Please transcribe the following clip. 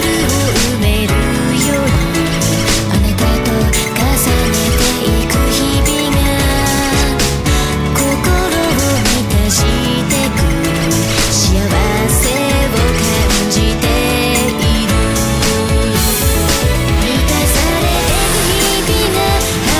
(no speech)